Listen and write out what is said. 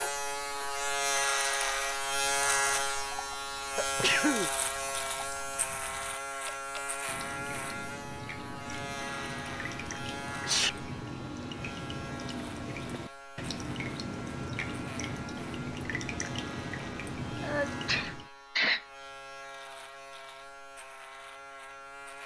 (no speech)